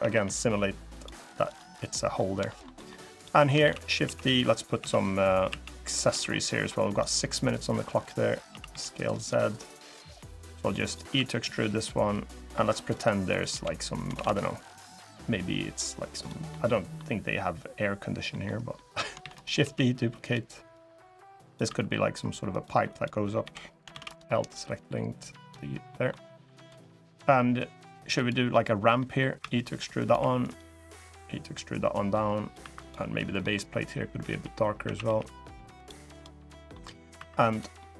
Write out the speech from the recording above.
again simulate that it's a hole there. And here, Shift D, let's put some accessories here as well. We've got 6 minutes on the clock there. Scale Z. So I'll just E to extrude this one, and let's pretend there's like some, I don't know, maybe it's like some, I don't think they have air conditioning here, but Shift D, duplicate. This could be like some sort of a pipe that goes up. L to select linked, there. And should we do like a ramp here? E to extrude that on, E to extrude that on down, and maybe the base plate here could be a bit darker as well. And